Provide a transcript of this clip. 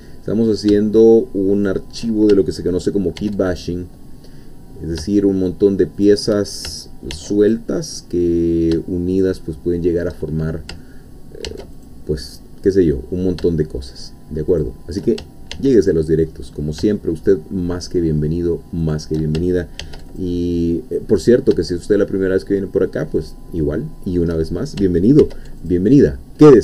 Estamos haciendo un archivo de lo que se conoce como kit bashing, es decir, un montón de piezas sueltas que unidas pues pueden llegar a formar pues qué sé yo, un montón de cosas, ¿de acuerdo? Así que lléguese a los directos, como siempre, usted más que bienvenido, más que bienvenida. Y por cierto, que si usted es la primera vez que viene por acá, pues igual, y una vez más, bienvenido, bienvenida, quédese.